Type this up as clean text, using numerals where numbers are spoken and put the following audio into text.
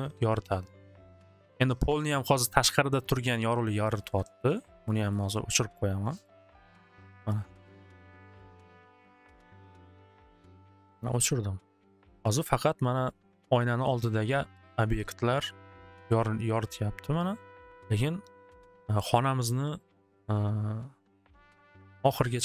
yoritadi. Endi polni ham hozir tashqarida turgan yorug'lik yorityapti. Buni ham hozir o'chirib qo'yaman. Mana. Mana o'chirdim. Hozir faqat mana oynani oldidagi obyektlar yorityapti mana. Lekin xonamizni oxirgi